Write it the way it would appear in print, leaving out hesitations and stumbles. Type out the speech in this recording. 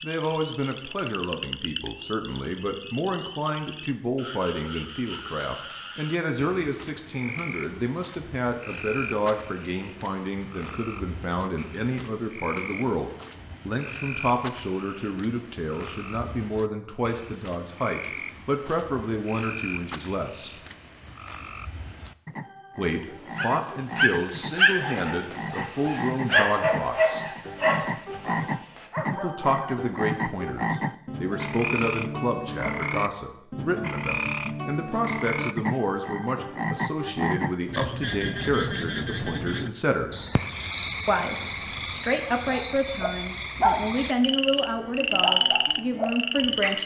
They have always been a pleasure-loving people, certainly, but more inclined to bullfighting than fieldcraft. And yet as early as 1600, they must have had a better dog for game finding than could have been found in any other part of the world. Length from top of shoulder to root of tail should not be more than twice the dog's height, but preferably 1 or 2 inches less. Wade fought and killed single-handed a full-grown dog fox. People talked of the great pointers. They were spoken of in club chat or gossip, written about, and the prospects of the moors were much associated with the up-to-date characters of the pointers and setters. Wise, straight upright for a time, then only bending a little outward above to give room for your branching